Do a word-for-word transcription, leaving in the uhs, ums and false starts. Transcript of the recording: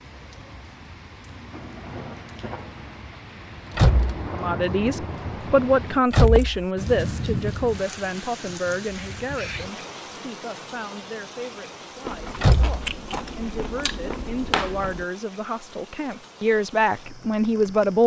commodities, but what consolation was this to Jacobus van Poffenburgh and his garrison, who thus found their favourite supplies lost and diverted into the larders of the hostile camp. Years back, when he was but a boy,